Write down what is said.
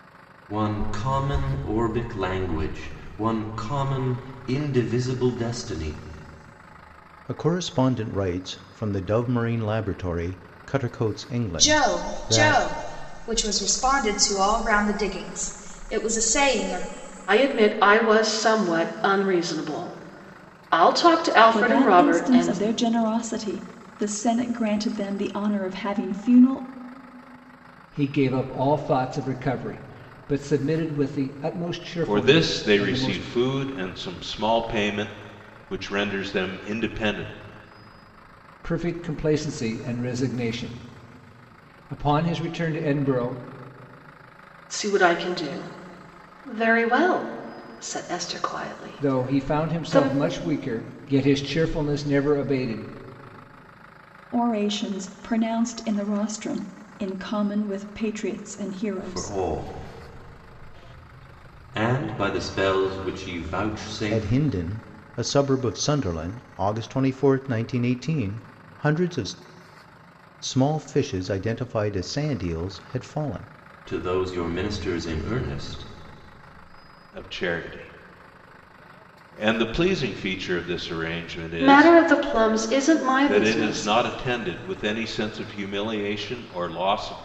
One common orbic language, one common indivisible destiny. A correspondent writes from the Dove Marine Laboratory, Cuttercoats, England. Joe, which was responded to all round the diggings. It was a saying of, I admit I was somewhat unreasonable. I'll talk to Alfred and Robert. For that instance of their generosity, the Senate granted them the honor of having funeral. He gave up all thoughts of recovery, but submitted with the utmost cheerfulness. For this they receive food and some small payment, which renders them independent. Perfect complacency and resignation. Upon his return to Edinburgh, see what I can do. Very well, said Esther quietly. Though he found himself much weaker, yet his cheerfulness never abated. Orations pronounced in the rostrum, in common with patriots and heroes. For all. And by the spells which ye vouchsafe. At Hindon, a suburb of Sunderland, August 24, 1918, hundreds of small fishes identified as sand eels had fallen. To those your ministers in earnest of charity. And the pleasing feature of this arrangement is matter of the plums isn't my business. That it is not attended with any sense of humiliation or loss of